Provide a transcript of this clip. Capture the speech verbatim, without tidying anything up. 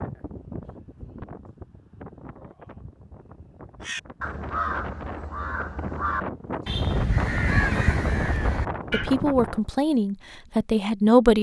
The people were complaining that they had nobody